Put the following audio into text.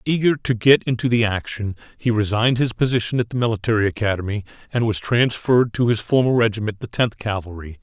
Eager to get into the action, he resigned his position at the military academy and was transferred to his former regiment, the 10th Cavalry.